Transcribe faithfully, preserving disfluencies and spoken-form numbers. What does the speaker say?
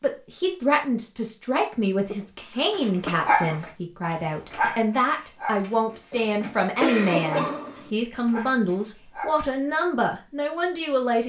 "But he threatened to strike me with his cane, Captain," he cried out, "and that I won't stand from any man." "Here come the bundles. What a number! No wonder you were late